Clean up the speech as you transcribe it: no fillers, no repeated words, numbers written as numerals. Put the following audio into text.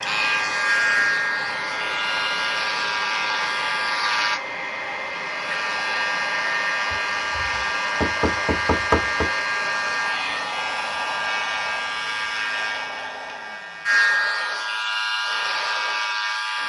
(no speech)